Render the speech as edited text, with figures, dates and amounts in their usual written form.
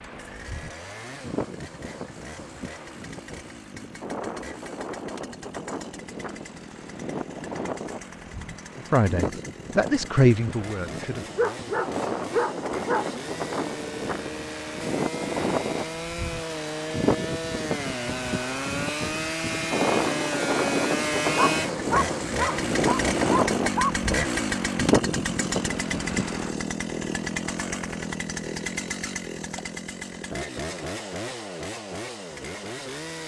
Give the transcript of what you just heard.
Friday. That this craving for work should have...